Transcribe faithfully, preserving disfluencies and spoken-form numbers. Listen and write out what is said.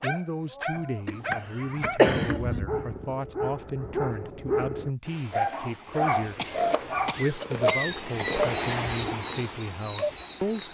In those two days of really terrible weather our thoughts often turned to absentees at Cape Crozier, with the devout hope that they may be safely housed.